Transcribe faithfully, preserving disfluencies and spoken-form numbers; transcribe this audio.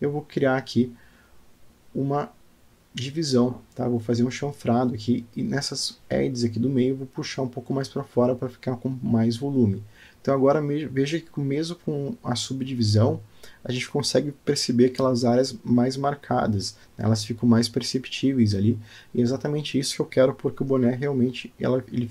eu vou criar aqui uma divisão, tá? Vou fazer um chanfrado aqui e nessas edges aqui do meio eu vou puxar um pouco mais para fora para ficar com mais volume. Então agora veja que mesmo com a subdivisão a gente consegue perceber aquelas áreas mais marcadas, né? Elas ficam mais perceptíveis ali, e é exatamente isso que eu quero, porque o boné realmente ela, ele